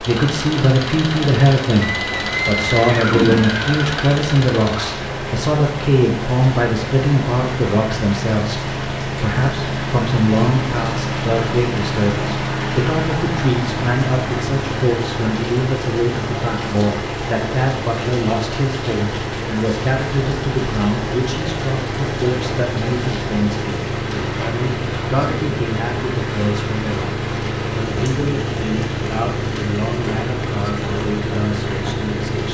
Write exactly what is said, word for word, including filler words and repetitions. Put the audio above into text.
They could see by the peeping the aeroplane, but saw that they were in a huge crevice in the rocks, a sort of cave formed by the splitting apart of the rocks themselves, perhaps from some long past earthquake disturbance. The top of the tree sprang up with such force to relieve the weight of the backboard that Tad Butler lost his hold and was catapulted to the ground, which he struck with a force that made his bones ache. Suddenly he thought if he came back with the birds from their rock, he would legally be allowed to take a long ladder car all the way to the switch to the station.